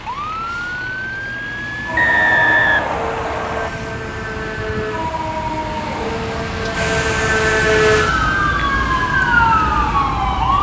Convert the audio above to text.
(no speech)